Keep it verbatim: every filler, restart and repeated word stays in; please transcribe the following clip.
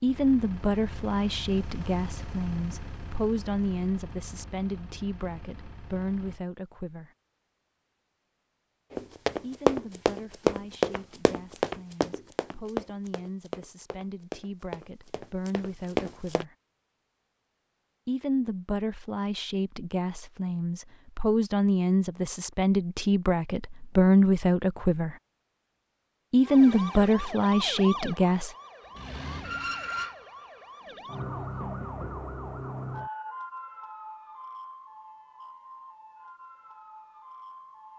Even the butterfly-shaped gas flames posed on the ends of the suspended T-bracket burned without a quiver. Even the butterfly-shaped gas flames posed on the ends of the suspended T-bracket burned without a quiver. Even the butterfly-shaped gas flames posed on the ends of the suspended T-bracket burned without a quiver. Even the butterfly-shaped gas